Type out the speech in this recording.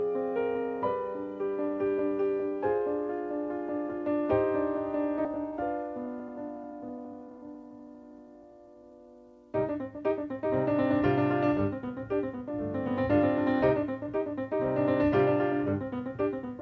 (no speech)